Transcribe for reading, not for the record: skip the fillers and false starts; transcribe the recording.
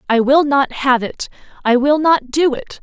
I will not have it. I will not do it.